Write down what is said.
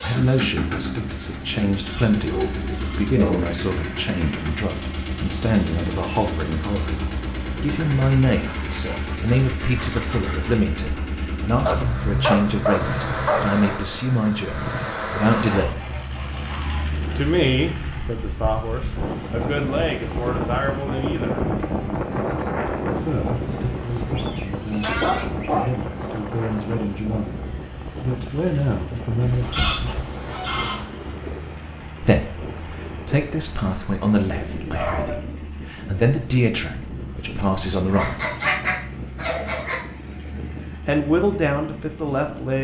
I have a notion that Styx had changed plenty, beginning when I saw him chained and drugged, and standing under the hovering Horror. Give him my name, good sir, the name of Peter the Fuller of Lymington, and ask him for a change of raiment, that I may pursue my journey without delay." "To me," said the Sawhorse, "a good leg is more desirable than either." The Fuller stepped no further than the burning bush. The heaven still burns red in July. But where now is the murmur of competition? "Then take this pathway on the left, I pray thee, and then the deer track, which passes on the right." "And whittle down to fit the left leg